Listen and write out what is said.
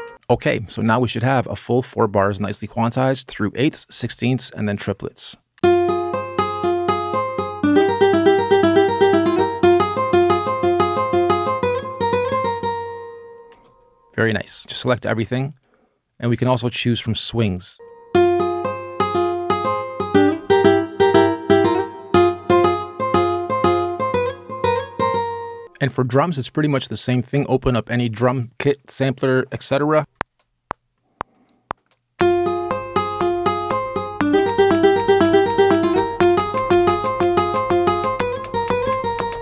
Okay, so now we should have a full 4 bars nicely quantized through 8ths, 16ths, and then triplets. Very nice. Just select everything, and we can also choose from swings. And for drums, it's pretty much the same thing. Open up any drum kit, sampler, etc.